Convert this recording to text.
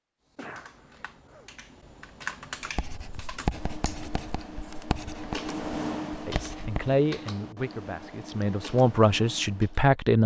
Paste and clay in wicker baskets made of swamp rushes should be packed in